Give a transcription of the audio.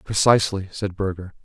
"Precisely," said Burger.